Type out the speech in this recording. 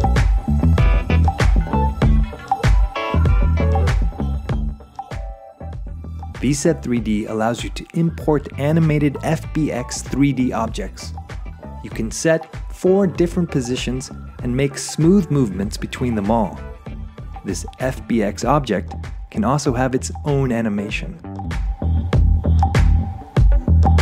VSet 3D allows you to import animated FBX 3D objects. You can set 4 different positions and make smooth movements between them all. This FBX object can also have its own animation.